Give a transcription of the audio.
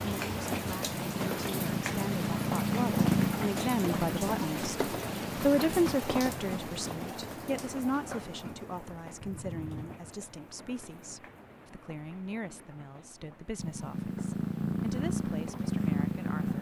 examined by the botanist. Though a difference of character is perceived, yet this is not sufficient to authorize considering them as distinct species. The clearing nearest the mills stood the business office, and to this place Mr. Merrick and Arthur